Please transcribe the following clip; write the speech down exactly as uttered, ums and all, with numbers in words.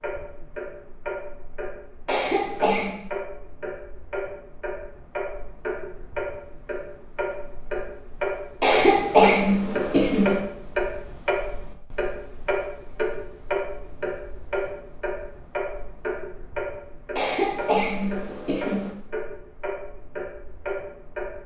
(no speech)